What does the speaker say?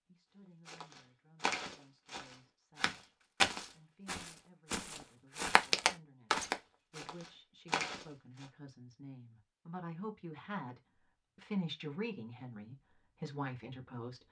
He stood in the window, drumming against the raised sash, and feeling at every fibre the wistful tenderness with which she had spoken her cousin's name. "But I hope you had finished your reading, Henry," his wife interposed.